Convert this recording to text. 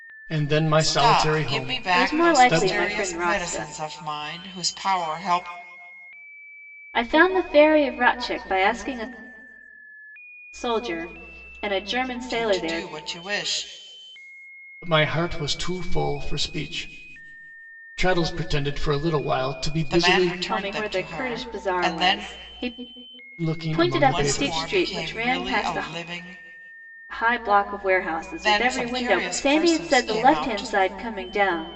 And then my solitary home. Give me back those mysterious medicines of mine, whose power helped. I found the ferry of Rotchick by asking a soldier and a German sailor there to do what you wish. But my heart was too full for speech. Traddles pretended for a little while to be busily telling me where the Kurdish bazaar was. He pointed up a steep street which ran past a high block of warehouses with every window. Sandy had said the left-hand side coming down.